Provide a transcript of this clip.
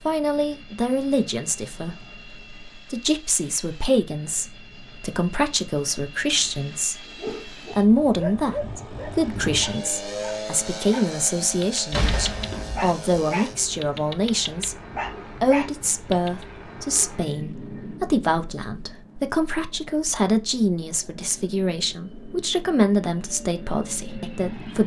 Finally, their religions differ. The Gypsies were pagans, the Comprachicos were Christians, and more than that, good Christians, as became an association which, although a mixture of all nations, owed its birth to Spain, a devout land. The Comprachicos had a genius for disfiguration, which recommended them to state policy, for